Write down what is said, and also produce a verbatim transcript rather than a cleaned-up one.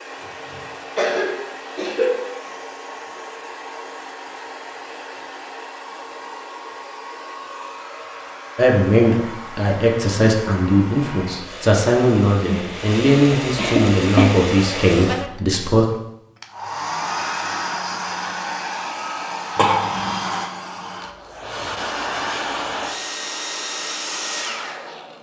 I meant I exercise undue influence. Sir Simon nodded, and leaning his chin on the knob of his cane, the sport